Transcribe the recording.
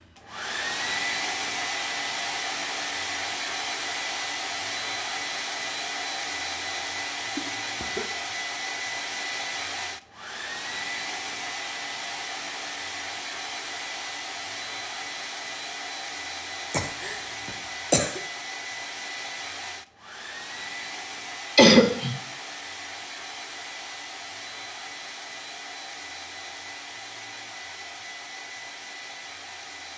(no speech)